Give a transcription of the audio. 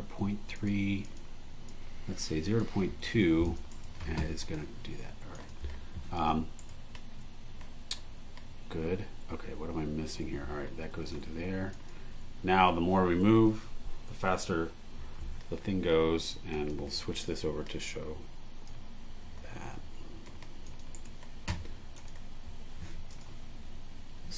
0.3, let's say 0 to 0.2, and it's going to do that. All right. Good. Okay, what am I missing here? All right, that goes into there. Now, the more we move, the faster the thing goes, and we'll switch this over to show that.